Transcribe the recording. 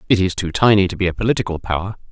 It is too tiny to be a political power,